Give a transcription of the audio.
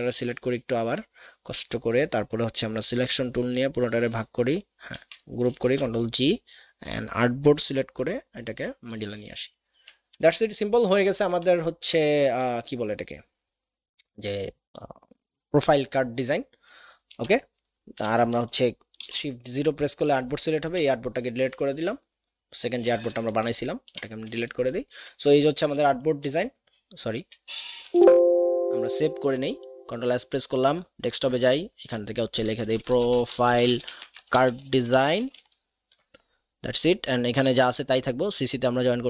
এটা সিলেক্ট করি একটু আবার কষ্ট করে তারপরে হচ্ছে আমরা সিলেকশন টুল নিয়ে পুরোটারে ভাগ করি হ্যাঁ গ্রুপ করি control G and artboard select করে এটাকে মিডলে নিয়ে আসি দ্যাটস ইট সিম্পল হয়ে গেছে আমাদের হচ্ছে কি বলে এটাকে যে প্রোফাইল কার্ড ডিজাইন ওকে আর আমরা হচ্ছে শিফট 0 প্রেস করলে আর্টবোর্ড সিলেক্ট হবে এই আর্টবোর্ডটাকে ডিলিট করে দিলাম সেকেন্ড যে আর্টবোর্ডটা আমরা বানাইছিলাম এটাকে আমরা ডিলিট করে দেই সো এই হচ্ছে আমাদের আর্টবোর্ড ডিজাইন সরি আমরা সেভ করে নেই কন্ট্রোল এস প্রেস করলাম ডেস্কটপে যাই এখান থেকে হচ্ছে লিখে দেই profile card design that's it and এখানে যা আছে তাই থাকবো সিসি তে আমরা জয়েন